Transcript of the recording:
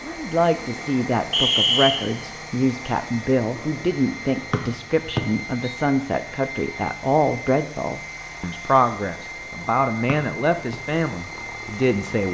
I'd like to see that book of records, mused Cap'n Bill, who didn't think the description of the Sunset Country at all dreadful. Progress, about a man that left his family. It didn't say